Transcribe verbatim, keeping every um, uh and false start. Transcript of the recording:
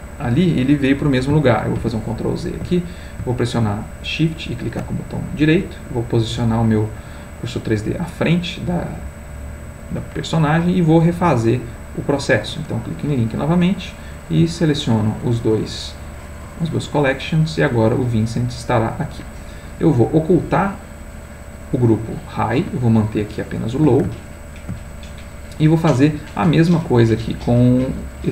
ali, ele veio para o mesmo lugar. Eu vou fazer um control Z aqui, vou pressionar Shift e clicar com o botão direito, vou posicionar o meu cursor três D à frente da, da personagem e vou refazer o processo. Então clico em Link novamente e seleciono os dois, os dois collections, e agora o Vincent estará aqui. Eu vou ocultar o grupo High, eu vou manter aqui apenas o Low, e vou fazer a mesma coisa aqui com